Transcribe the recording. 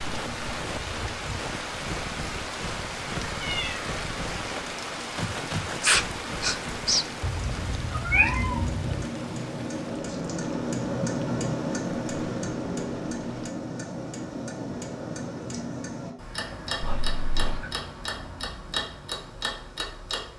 (no speech)